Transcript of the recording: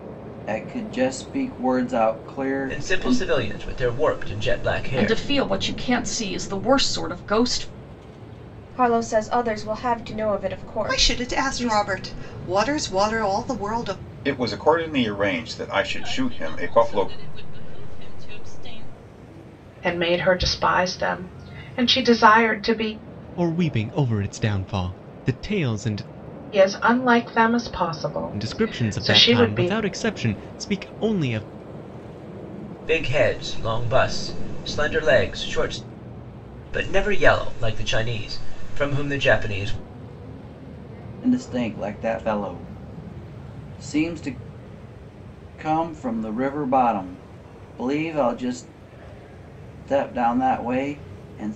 I could just speak words out clear. And simple civilians with their warped and jet black hair. And to feel what you can't see is the worst sort of ghost. Carlos says others will have to know of it, of course. I should have asked Robert. Water's water all the world of... It was accordingly arranged that I should shoot him a buffalo... and made her despise them, and she desired to be... or weeping over its downfall. The tales and... as unlike them as possible. And descriptions of that time, without exception, speak only of... big heads, long busts, slender legs, short... but never yellow like the Chinese, from whom the Japanese... and distinct like that fellow. Seems to come from the river bottom. Believe I'll just step down that way and